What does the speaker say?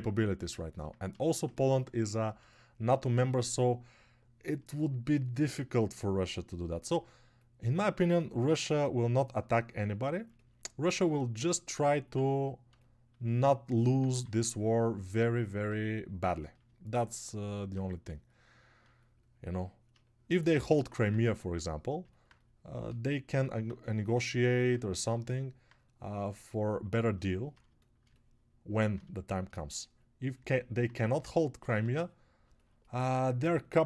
capabilities right now. And also Poland is a NATO member, so it would be difficult for Russia to do that. So in my opinion, Russia will not attack anybody. Russia will just try to not lose this war very, very badly. That's the only thing. You know, if they hold Crimea, for example, they can negotiate or something for a better deal when the time comes. If they cannot hold Crimea, they're